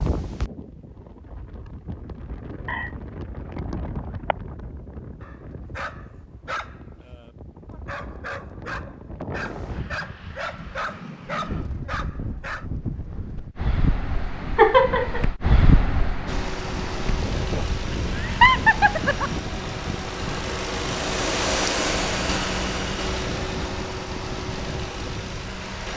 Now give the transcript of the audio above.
(no speech)